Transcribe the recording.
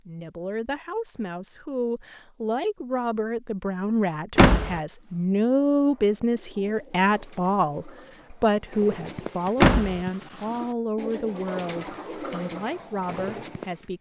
Nibbler the house mouse, who, like Robert the brown rat, has no business here at all, but who has followed man all over the world, and like Robert has become